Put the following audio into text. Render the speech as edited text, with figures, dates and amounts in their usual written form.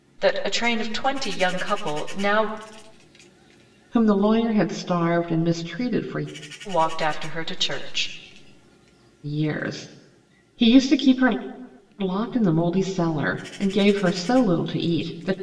that a train of 20 young couple now whom the lawyer had starved and mistreated for walked after her to church. Years. He used to keep her locked in the moldy cellar and gave her so little to eat that